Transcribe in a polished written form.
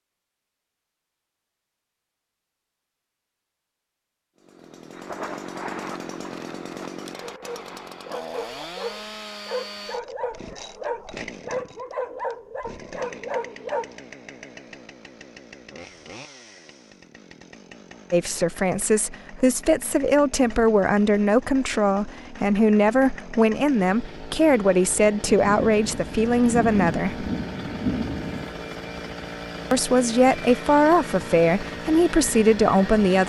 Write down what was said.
Sir Francis, whose fits of ill temper were under no control, and who never, when in them, cared what he said to outrage the feelings of another. This was yet a far-off affair, and he proceeded to open the other